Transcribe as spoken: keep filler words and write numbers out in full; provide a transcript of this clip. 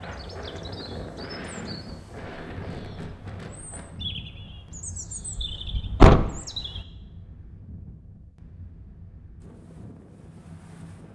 (no speech)